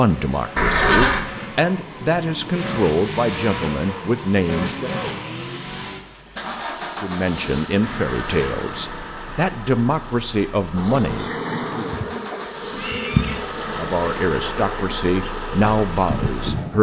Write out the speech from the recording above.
one democracy, and that is controlled by gentlemen with names to mention in fairy tales. That democracy of money, of our aristocracy, now bows her